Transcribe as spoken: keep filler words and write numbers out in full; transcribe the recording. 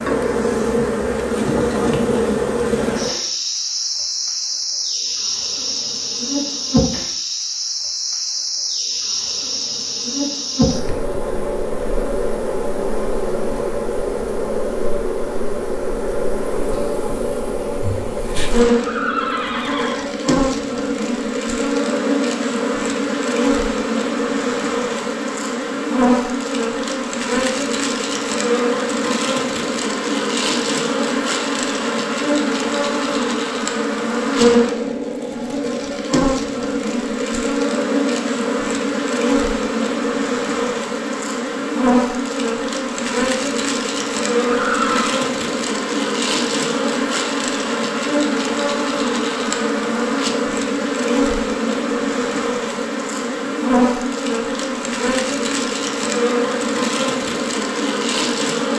(no speech)